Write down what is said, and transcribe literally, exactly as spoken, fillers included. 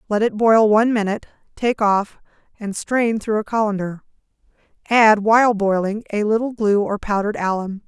Let it boil one minute, take off, and strain through a colander. Add, while boiling, a little glue or powdered alum.